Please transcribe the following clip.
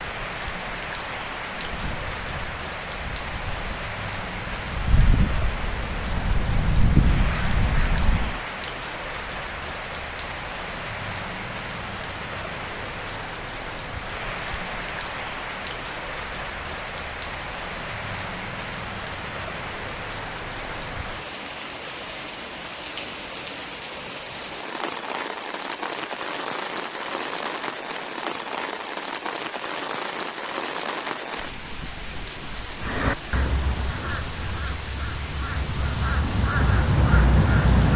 (no speech)